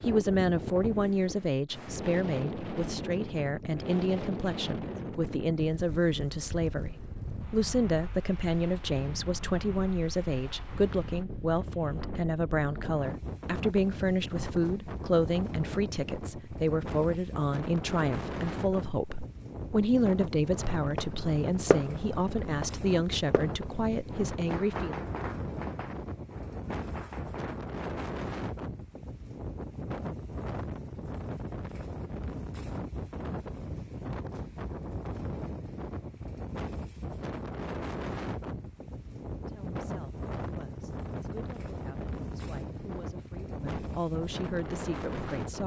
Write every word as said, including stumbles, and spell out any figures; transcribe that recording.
He was a man of forty-one years of age, spare-made, with straight hair and Indian complexion, with the Indians' aversion to slavery. Lucinda, the companion of James, was twenty-one years of age, good-looking, well-formed, and of a brown color. After being furnished with food, clothing, and free tickets, they were forwarded on in triumph and full of hope. When he learned of David's power to play and sing, he often asked the young shepherd to quiet his angry feelings. Tell himself who he was. As good luck would have it, his wife, who was a free woman, although she heard the secret with great sorrow,